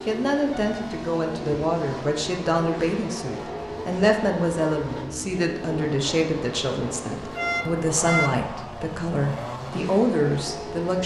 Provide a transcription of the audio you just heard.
She had not intended to go into the water, but she had donned her bathing suit and left Mademoiselle alone, seated under the shade of the children's tent. With the sunlight, the color, the odors, the luxury